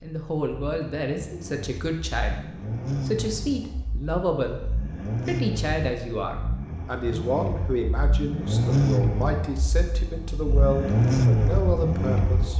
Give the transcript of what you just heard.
In the whole world, there isn't such a good child. Such a sweet, lovable, pretty child as you are. And is one who imagines that your mighty sent him into the world for no other purpose